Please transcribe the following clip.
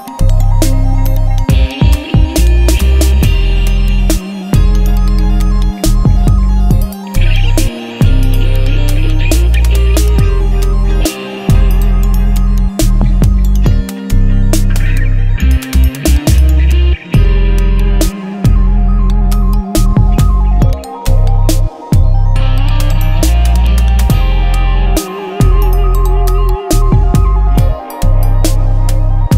(no speech)